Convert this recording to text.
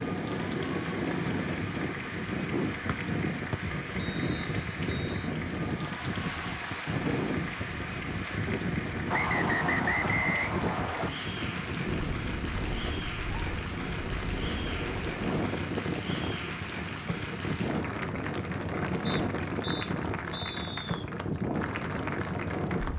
(no speech)